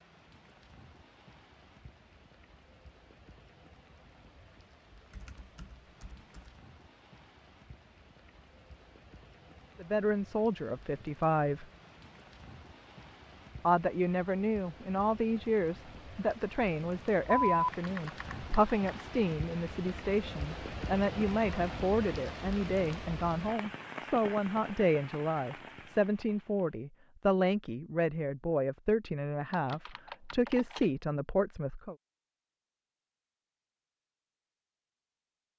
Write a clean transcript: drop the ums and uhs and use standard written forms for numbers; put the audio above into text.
The veteran soldier of 55. Odd that you never knew, in all these years, that the train was there every afternoon, puffing at steam in the city station, and that you might have boarded it any day and gone home. So one hot day in July, 1740, the lanky, red-haired boy of 13 1/2 took his seat on the Portsmouth coach.